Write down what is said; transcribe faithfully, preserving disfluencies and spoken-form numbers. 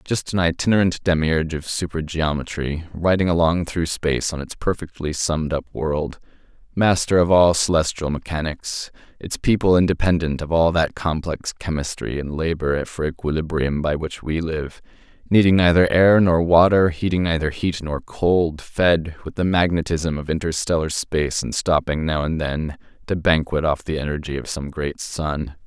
just an itinerant demiurge of supergeometry, riding along through space on its perfectly summed-up world, master of all celestial mechanics, its people independent of all that complex chemistry and labor for equilibrium by which we live, needing neither air nor water, heeding neither heat nor cold, fed with the magnetism of interstellar space and stopping now and then to banquet off the energy of some great sun.